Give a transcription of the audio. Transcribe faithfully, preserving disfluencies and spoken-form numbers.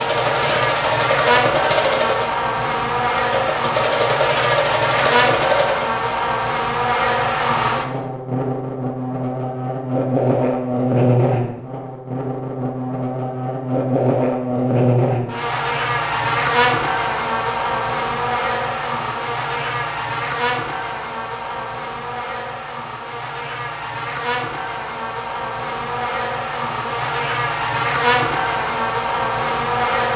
(no speech)